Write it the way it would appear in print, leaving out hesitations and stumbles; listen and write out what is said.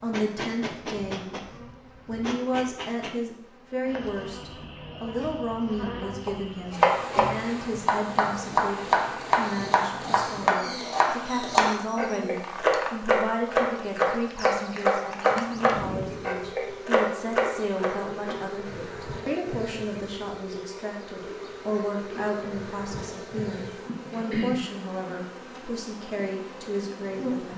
On the 10th day, when he was at his very worst, a little raw meat was given him, and his head desiccated to manage to swallow. The captain was all ready, and provided he could get 3 passengers at $100 each, he would set sail without much other freight. A greater portion of the shot was extracted, or worked out in the process of cleaning. One portion, however, Pussy carried to his grave.